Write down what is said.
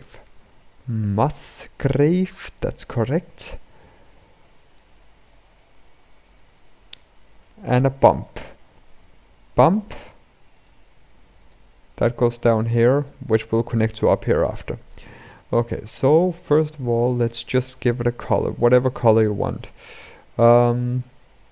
Musgrave, that's correct. And a bump. Bump. That goes down here, which will connect to up here after. Okay, so first of all, let's just give it a color, whatever color you want.